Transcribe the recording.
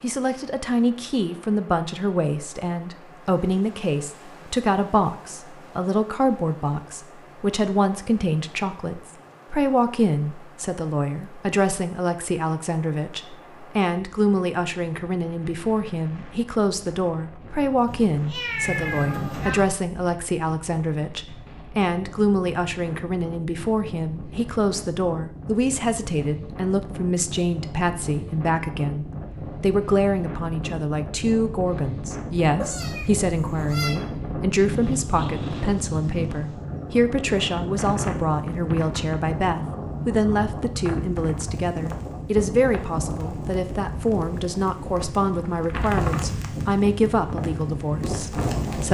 He selected a tiny key from the bunch at her waist and, opening the case, took out a box, a little cardboard box, which had once contained chocolates. "Pray walk in," said the lawyer, addressing Alexei Alexandrovitch, and, gloomily ushering Karenin in before him, he closed the door. "Pray walk in," said the lawyer, addressing Alexei Alexandrovitch, and, gloomily ushering Karenin in before him, he closed the door. Louise hesitated and looked from Miss Jane to Patsy and back again. They were glaring upon each other like two gorgons. "Yes?" he said inquiringly, and drew from his pocket a pencil and paper. Here Patricia was also brought in her wheelchair by Beth, who then left the two invalids together. "It is very possible that if that form does not correspond with my requirements, I may give up a legal divorce," said